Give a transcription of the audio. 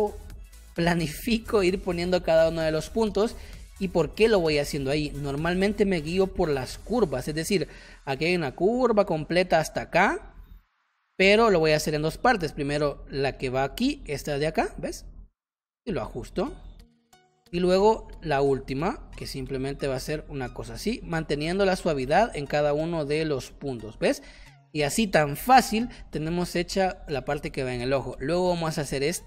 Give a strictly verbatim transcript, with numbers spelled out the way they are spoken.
planifico ir poniendo cada uno de los puntos y por qué lo voy haciendo ahí. Normalmente me guío por las curvas, es decir, aquí hay una curva completa hasta acá, pero lo voy a hacer en dos partes. Primero la que va aquí, esta de acá, ¿ves? Y lo ajusto. Y luego la última, que simplemente va a ser una cosa así, manteniendo la suavidad en cada uno de los puntos, ¿ves? Y así tan fácil tenemos hecha la parte que va en el ojo. Luego vamos a hacer esta